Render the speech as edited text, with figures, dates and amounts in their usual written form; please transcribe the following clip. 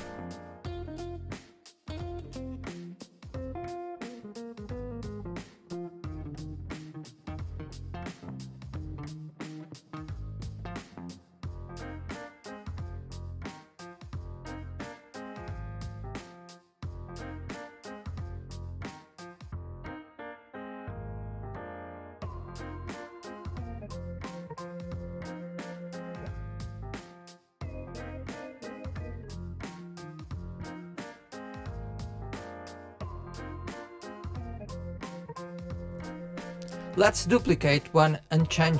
Let's duplicate one and change